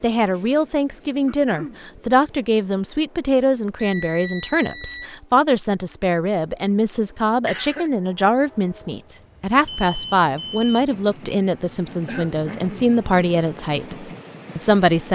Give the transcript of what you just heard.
They had a real Thanksgiving dinner. The doctor gave them sweet potatoes and cranberries and turnips. Father sent a spare rib, and Mrs. Cobb a chicken and a jar of mincemeat. At 5:30, one might have looked in at the Simpsons' windows and seen the party at its height. Somebody said,